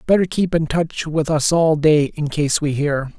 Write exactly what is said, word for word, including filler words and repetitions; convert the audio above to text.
Better keep in touch with us all day in case we hear.